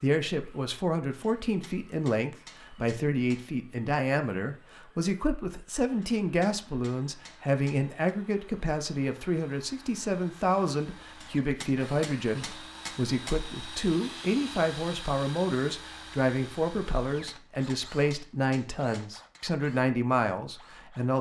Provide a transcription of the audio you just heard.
The airship was 414 feet in length by 38 feet in diameter, was equipped with 17 gas balloons having an aggregate capacity of 367,000 cubic feet of hydrogen, was equipped with 2 85 horsepower motors driving 4 propellers and displaced 9 tons, 690 miles, and